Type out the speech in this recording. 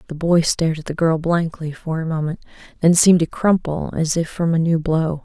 The boy stared at the girl blankly for a moment, then seemed to crumple as if from a new blow.